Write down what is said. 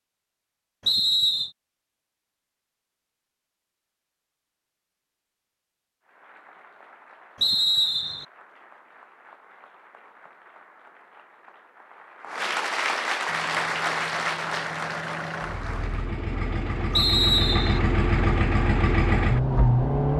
(no speech)